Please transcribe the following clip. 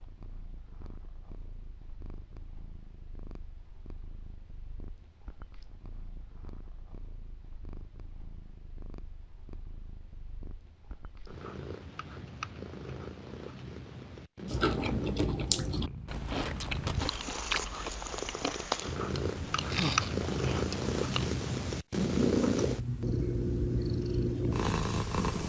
(no speech)